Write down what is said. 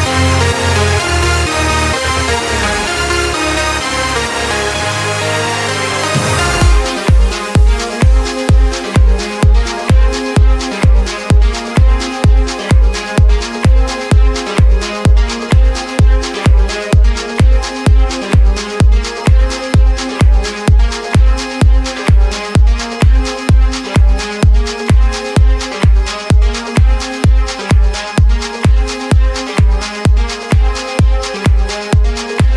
(no speech)